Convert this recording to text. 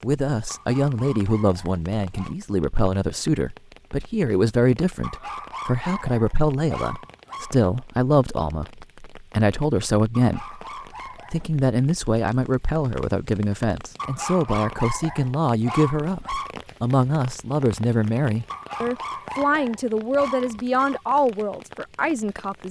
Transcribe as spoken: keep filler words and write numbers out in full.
With us, a young lady who loves one man can easily repel another suitor, but here it was very different, for how could I repel Layla? Still, I loved Alma, and I told her so again, thinking that in this way I might repel her without giving offense, and so by our Kosekin law you give her up. Among us, lovers never marry. We're flying to the world that is beyond all worlds, for Eisenkopf is